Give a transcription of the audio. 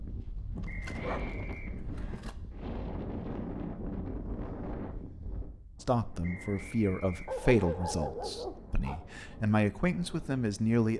Stop them for fear of fatal results, and my acquaintance with them is nearly